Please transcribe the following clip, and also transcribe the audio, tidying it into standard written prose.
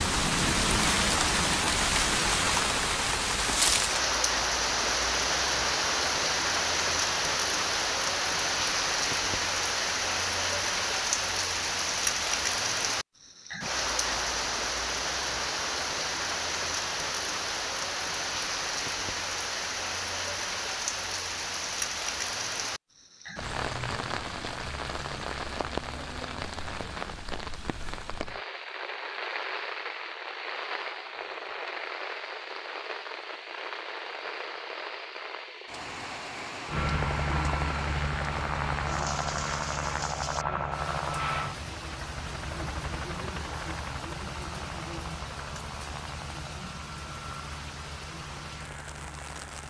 (no speech)